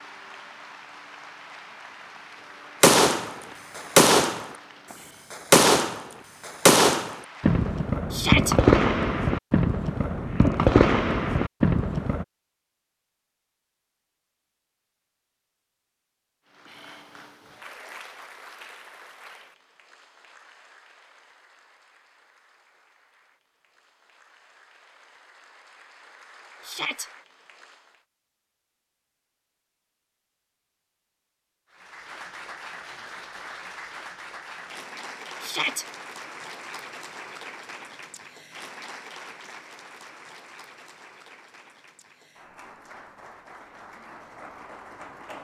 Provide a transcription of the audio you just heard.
Shit! Shit! Shit!